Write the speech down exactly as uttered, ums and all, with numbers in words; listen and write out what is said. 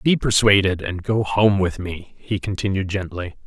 "Be persuaded and go home with me," he continued gently.